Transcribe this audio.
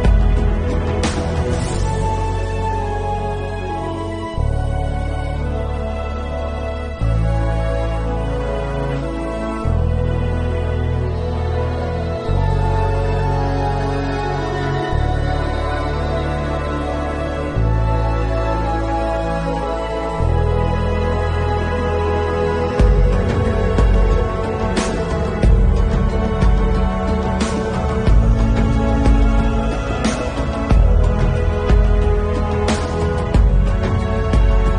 (no speech)